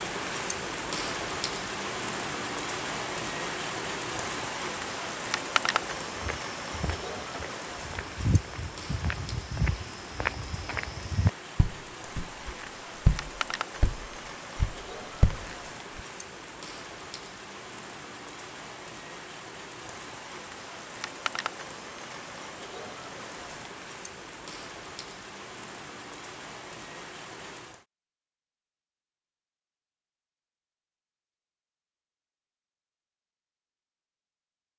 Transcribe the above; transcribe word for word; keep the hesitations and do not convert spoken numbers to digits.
(no speech)